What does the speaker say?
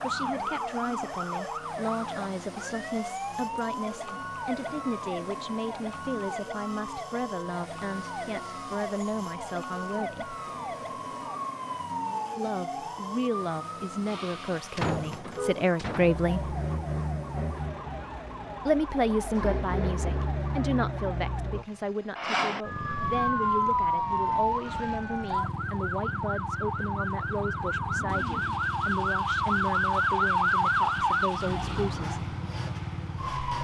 for she had kept her eyes upon me, large eyes of a softness, a brightness, and a dignity which made me feel as if I must forever love and yet forever know myself unworthy. Love, real love, is never a curse, Kilmeny, said Eric gravely. Let me play you some goodbye music, and do not feel vexed because I would not take your book. Then when you look at it, you will always remember me, and the white buds opening on that rose bush beside you, and the rush and murmur of the wind in the tops of those old spruces.